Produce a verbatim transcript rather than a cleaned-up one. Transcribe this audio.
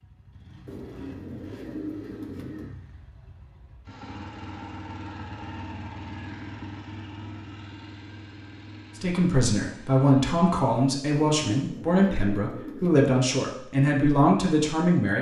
Taken prisoner by one Tom Collins, a Welshman born in Pembroke, who lived on shore and had belonged to the charming Mary